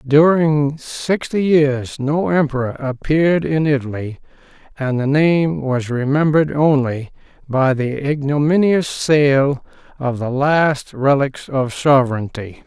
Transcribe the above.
During 60 years, no emperor appeared in Italy, and the name was remembered only by the ignominious sale of the last relics of sovereignty.